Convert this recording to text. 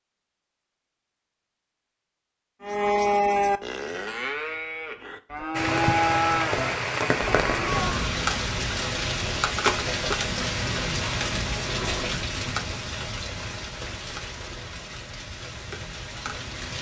(no speech)